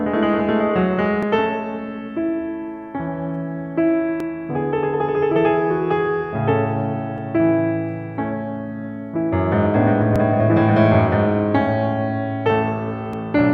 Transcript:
(no speech)